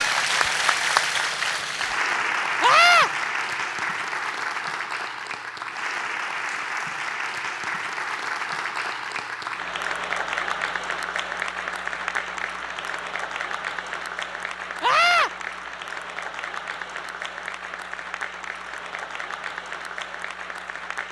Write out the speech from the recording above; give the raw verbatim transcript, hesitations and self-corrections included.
(no speech)